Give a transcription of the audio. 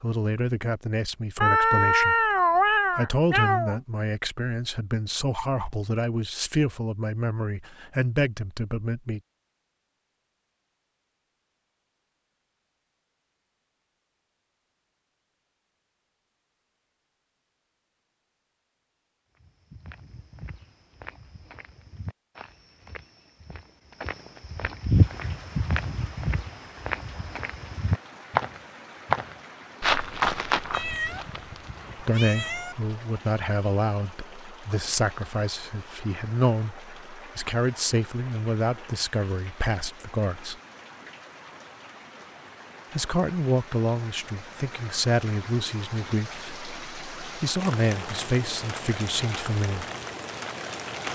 A little later, the captain asked me for an explanation. I told him that my experience had been so horrible that I was fearful of my memory, and begged him to permit me Darnay, who would not have allowed this sacrifice if he had known, was carried safely and without discovery past the guards. As Carton walked along the street, thinking sadly of Lucie's new grief, he saw a man whose face and figure seemed familiar.